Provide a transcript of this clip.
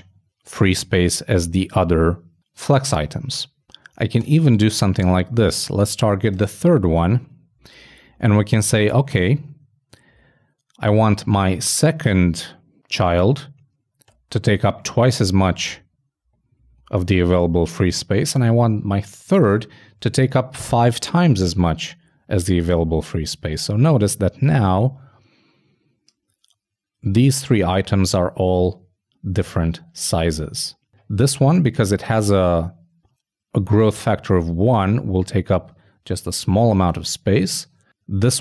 free space as the other flex items. I can even do something like this. Let's target the third one, and we can say, okay, I want my second child to take up twice as much of the available free space, and I want my third to take up 5 times as much as the available free space. So notice that now these 3 items are all different sizes. This one, because it has a growth factor of 1, will take up just a small amount of space. This